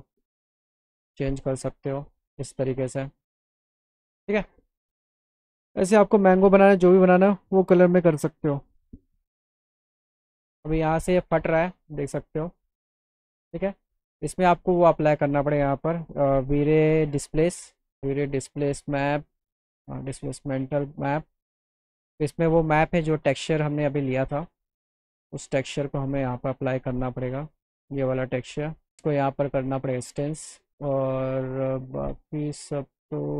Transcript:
Change कर सकते हो इस तरीके से, ठीक है। ऐसे आपको मैंगो बनाना है, जो भी बनाना है वो कलर में कर सकते हो। अभी यहाँ से फट रहा है, देख सकते हो, ठीक है। इसमें आपको वो अप्लाई करना पड़ेगा यहाँ पर वीरे डिस्प्लेसमेंट डिस्प्लेसमेंटल मैप। इसमें वो मैप है जो टेक्सचर हमने अभी लिया था, उस टेक्सचर को हमें यहाँ पर अप्लाई करना पड़ेगा। ये वाला टेक्सचर इसको यहाँ पर करना पड़ेगा इंस्टेंस, और बाकी सब तो